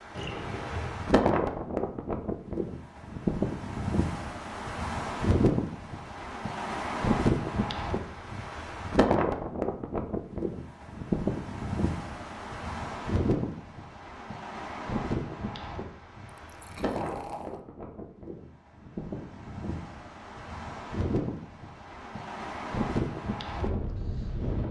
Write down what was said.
(no speech)